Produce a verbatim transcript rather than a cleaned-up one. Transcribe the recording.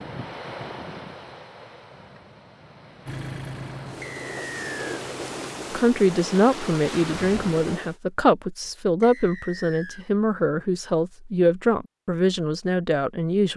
Country does not permit you to drink more than half the cup, which is filled up and presented to him or her whose health you have drunk. Provision was no doubt unusual.